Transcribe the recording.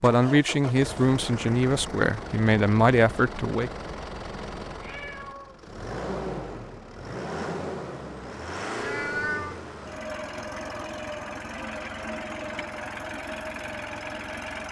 But on reaching his rooms in Geneva Square, he made a mighty effort to wake.